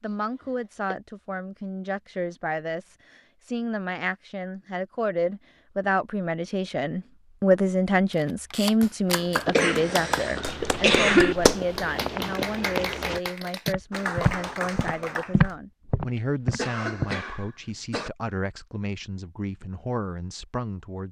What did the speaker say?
The monk who had sought to form conjectures by this, seeing that my action had accorded, without premeditation, with his intentions, came to me a few days after, and told me what he had done, and how wondrously my first movement had coincided with his own. When he heard the sound of my approach, he ceased to utter exclamations of grief and horror, and sprung towards